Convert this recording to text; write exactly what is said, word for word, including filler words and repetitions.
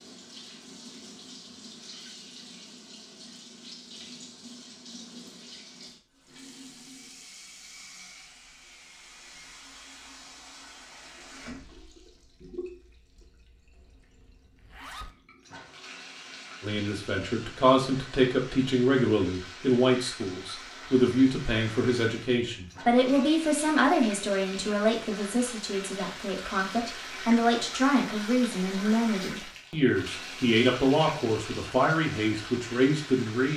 Lenin's venture caused him to take up teaching regularly in white schools, with a view to paying for his education. But it will be for some other historian to relate the vicissitudes of that great conflict and the late triumph of reason and humanity. For years, he ate up the law course with a fiery haste which raised the degree